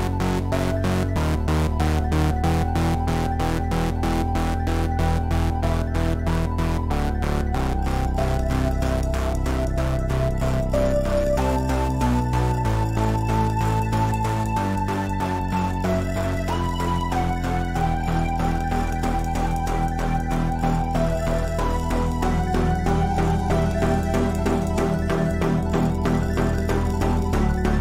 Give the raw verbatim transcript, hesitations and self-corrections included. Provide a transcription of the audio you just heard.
(no speech)